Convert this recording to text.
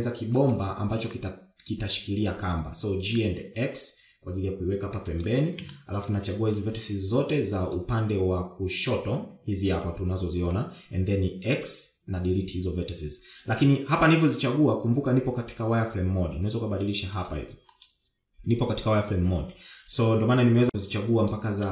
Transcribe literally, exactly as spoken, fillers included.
za kibomba ambacho kitashikilia kita kamba. So G and X kwa ajili ya kuiweka hapa pembeni. Alafu nachagua hizi vertices zote za upande wa kushoto, hizi hapa tunazoziona, and then X na delete hizo vertices. Lakini hapa nilivyozichagua, kumbuka nipo katika wireframe mode. Unaweza kubadilisha hapa hivi. Nipo katika wireframe mode. So ndio maana nimeweza kuzichagua mpaka za